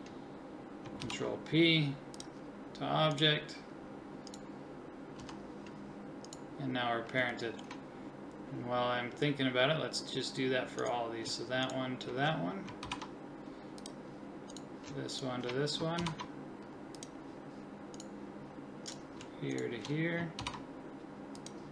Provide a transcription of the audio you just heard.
Control P to object. And now we're parented. And while I'm thinking about it, let's just do that for all of these. So that one to that one. This one to this one. Here to here.